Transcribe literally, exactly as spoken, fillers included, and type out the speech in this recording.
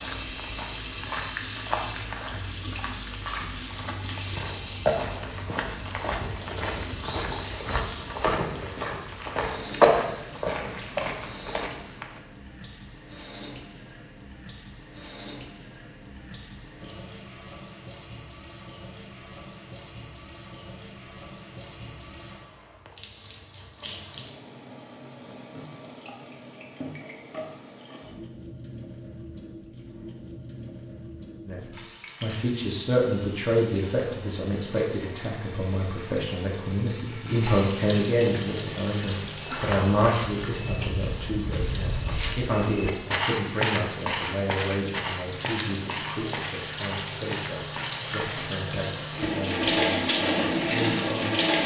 My features certainly betrayed the effect of this unexpected attack upon my professional equanimity. The impulse came again to look behind her, but I mastered it this time without too great effort. If I did, I couldn't bring myself to lay a wager on those two beautiful creatures just trying to penetrate just to transact business.